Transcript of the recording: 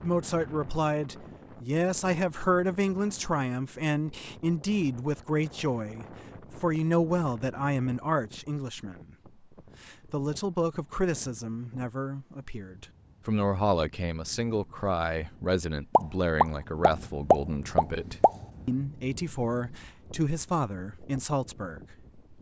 Mozart replied, "Yes, I have heard of England's triumph, and indeed with great joy, for you know well that I am an arch Englishman." The little book of criticism never appeared. From Norhala came a single cry, resonant, blaring like a wrathful golden trumpet. In 1884, to his father in Salzburg.